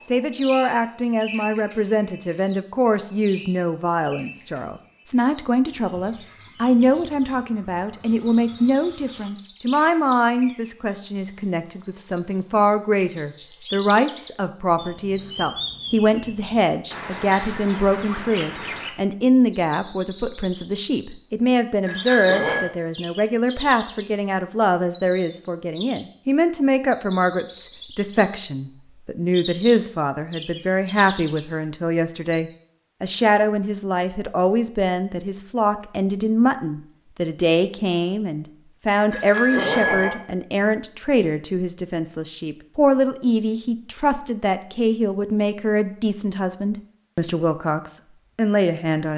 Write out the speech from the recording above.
Say that you are acting as my representative, and of course use no violence, Charles. It's not going to trouble us. I know what I'm talking about, and it will make no difference. To my mind, this question is connected with something far greater, the rights of property itself. He went to the hedge. A gap had been broken through it, and in the gap were the footprints of the sheep. It may have been observed that there is no regular path for getting out of love as there is for getting in. He meant to make up for Margaret's defection, but knew that his father had been very happy with her until yesterday. A shadow in his life had always been that his flock ended in mutton, that a day came and found every shepherd an errant traitor to his defenseless sheep. Poor little Evie, he trusted that Cahill would make her a decent husband. Mr. Wilcox, and laid a hand on